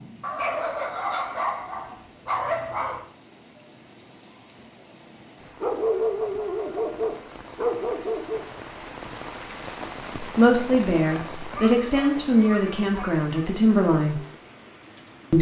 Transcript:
Mostly bare, that extends from near the campground at the timberline